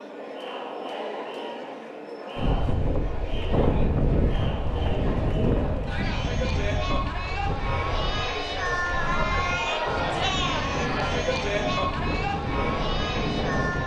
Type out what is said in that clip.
(no speech)